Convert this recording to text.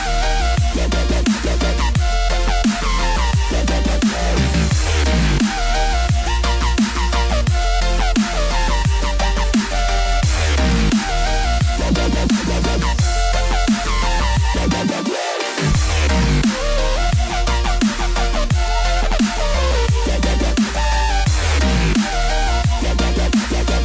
(no speech)